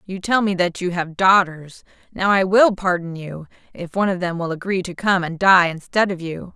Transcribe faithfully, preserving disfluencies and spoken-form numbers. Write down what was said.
You tell me that you have daughters. Now I will pardon you, if one of them will agree to come and die instead of you."